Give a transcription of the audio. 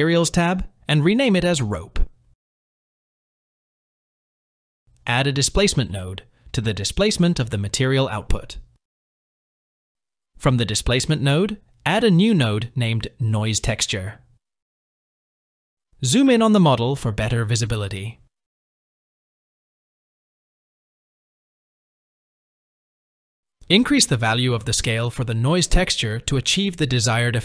Materials tab and rename it as Rope. Add a displacement node to the displacement of the material output. From the displacement node, add a new node named Noise Texture. Zoom in on the model for better visibility. Increase the value of the scale for the noise texture to achieve the desired effect.